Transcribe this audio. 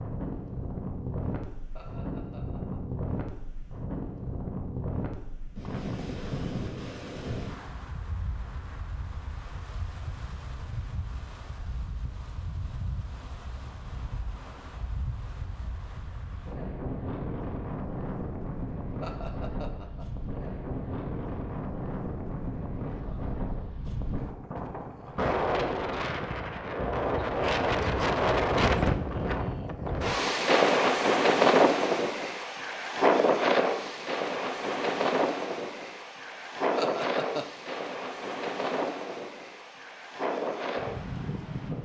(no speech)